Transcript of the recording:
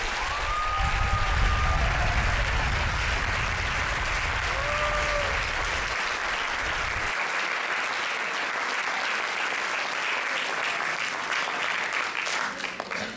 (no speech)